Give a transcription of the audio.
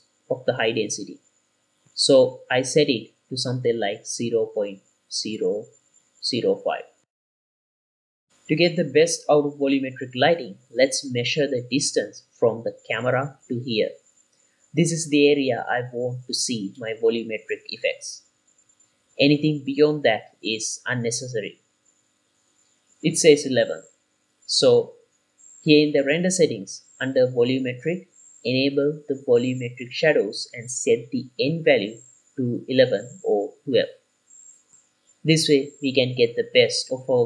of the high density. So I set it to something like 0.005. To get the best out of volumetric lighting, let's measure the distance from the camera to here. This is the area I want to see my volumetric effects. Anything beyond that is unnecessary. It says 11. So here in the render settings, under volumetric, enable the volumetric shadows and set the N value to 11 or 12. This way we can get the best of our